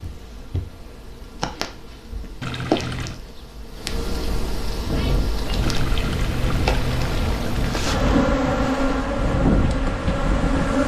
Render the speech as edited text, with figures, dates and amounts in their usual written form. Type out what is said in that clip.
(no speech)